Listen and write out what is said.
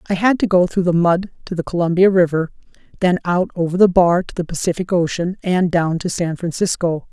I had to go through the mud to the Columbia River, then out over the bar to the Pacific Ocean and down to San Francisco.